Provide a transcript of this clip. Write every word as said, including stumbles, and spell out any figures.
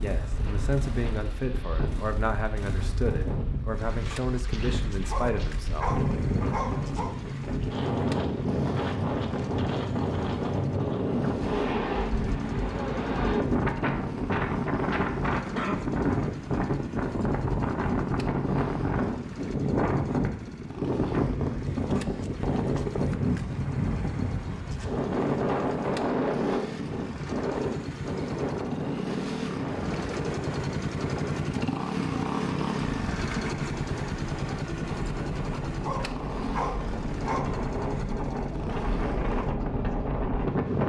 Yes, in the sense of being unfit for it, or of not having understood it, or of having shown his condition in spite of himself.